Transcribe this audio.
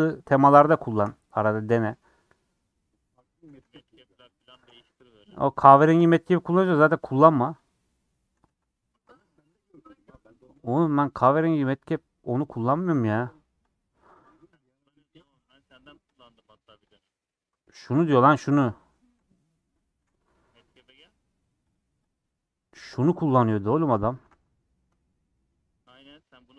temalarda kullan. Arada dene. O kahverengi metkiyi kullanınca zaten kullanma. Oğlum ben kahverengi metki onu kullanmıyorum ya. Şunu diyor lan şunu. Şunu kullanıyordu oğlum adam. Aynen sen bunu